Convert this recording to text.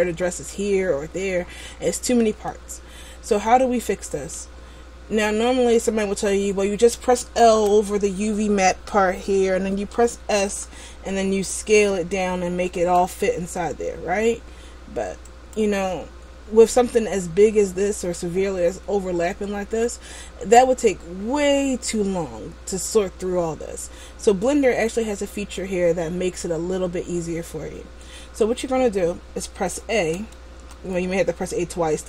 the dress is here or there. It's too many parts. So how do we fix this? Now, normally somebody will tell you, well, you just press L over the UV matte part here, and then you press S, and then you scale it down and make it all fit inside there, right? But, you know, with something as big as this or severely as overlapping like this, that would take way too long to sort through all this. So Blender actually has a feature here that makes it a little bit easier for you. So what you're going to do is press A. Well, you may have to press A twice